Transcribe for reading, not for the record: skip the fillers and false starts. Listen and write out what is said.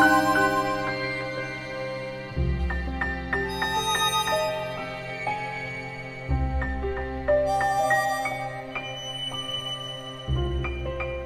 (no speech)